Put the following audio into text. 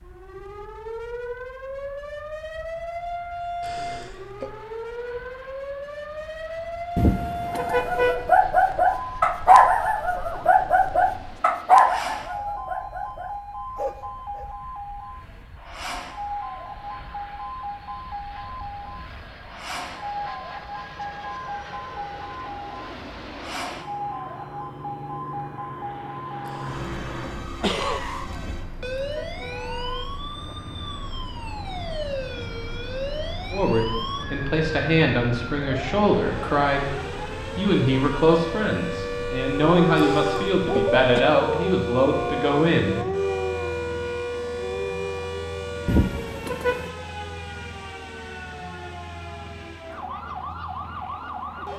Forward and placed a hand on Springer's shoulder, cried, "You and he were close friends," and knowing how you must feel to be batted out, he was loath to go in.